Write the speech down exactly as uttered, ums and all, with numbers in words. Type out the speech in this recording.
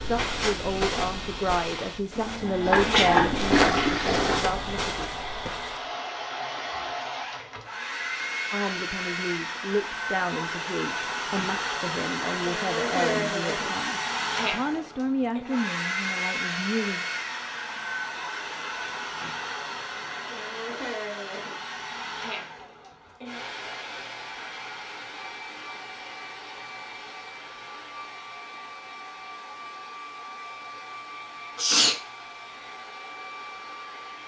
Thus was old Arthur Gride as he sat in a low chair looking out at the face of Mississippi. Hands upon his knees, looked down into his, and matched for him on whatever errand he had come. Upon a stormy afternoon, when the light was nearly